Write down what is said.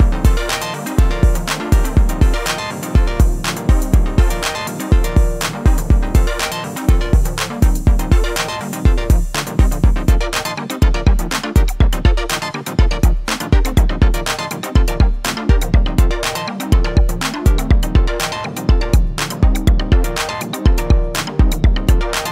(no speech)